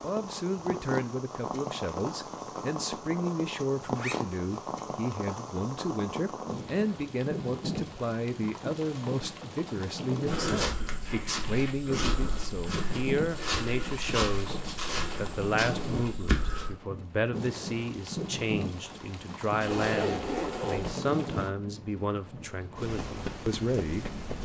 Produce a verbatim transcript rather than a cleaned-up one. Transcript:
Bob soon returned with a couple of shovels, and springing ashore from the canoe, he handed one to Winter, and began at once to ply the other most vigorously himself, exclaiming as he did so, "Here nature shows that the last movement before the bed of the sea is changed into dry land may sometimes be one of tranquillity." Was ready